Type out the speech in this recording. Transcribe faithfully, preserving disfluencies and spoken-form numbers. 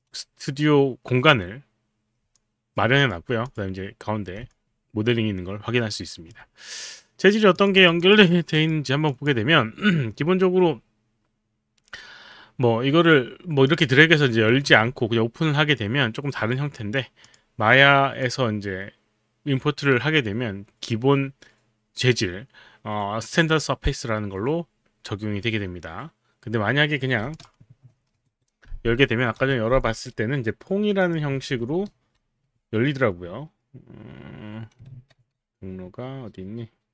스튜디오 공간을 마련해 놨고요. 그 다음에 이제 가운데 모델링이 있는 걸 확인할 수 있습니다. 재질이 어떤 게 연결되어 있는지 한번 보게 되면 기본적으로 뭐 이거를 뭐 이렇게 드래그해서 이제 열지 않고 그냥 오픈을 하게 되면 조금 다른 형태인데, 마야에서 이제 임포트를 하게 되면 기본 재질 어, 스탠다드 서페이스라는 걸로 적용이 되게 됩니다. 근데 만약에 그냥 열게 되면 아까 전에 열어봤을 때는 이제 퐁이라는 형식으로 열리더라고요. 음, 경로가 어디 있니?